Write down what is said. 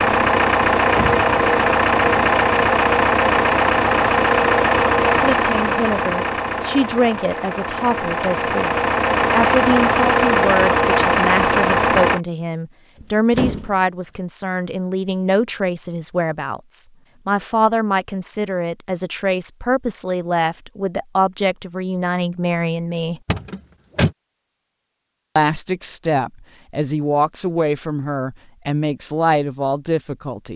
Obtained vinegar. She drank it as a toper does spirits. After the insulting words which his master had spoken to him, Dermody's pride was concerned in leaving no trace of his whereabouts. My father might consider it as a trace purposely left with the object of reuniting Mary and me. Elastic step as he walks away from her and makes light of all difficulty.